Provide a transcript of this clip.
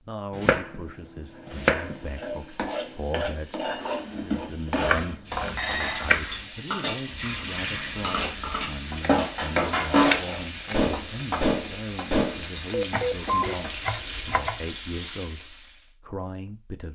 Audi purchases a bag of forehead with an bench at the side. The little boy seems rather proud and he has some bags for himself and is staring into the hole in the broken glass. He's 8 years old, crying bitterly.